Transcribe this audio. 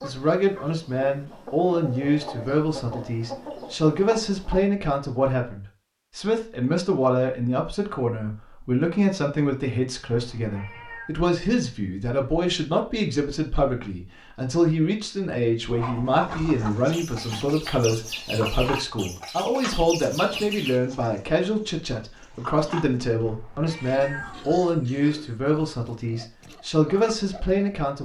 This rugged, honest man, all unused to verbal subtleties, shall give us his plain account of what happened. Smith and Mr. Waller in the opposite corner were looking at something with their heads close together. It was his view that a boy should not be exhibited publicly until he reached an age where he might be in the running for some sort of colours at a public school. I always hold that much may be learned by a casual chit-chat across the dinner table. Honest man, all unused to verbal subtleties, shall give us his plain account of